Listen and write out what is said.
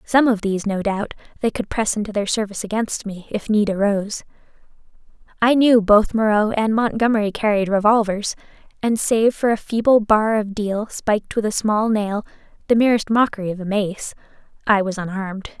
Some of these, no doubt, they could press into their service against me if need arose. I knew both Moreau and Montgomery carried revolvers, and save for a feeble bar of deal spiked with a small nail, the merest mockery of a mace, I was unarmed.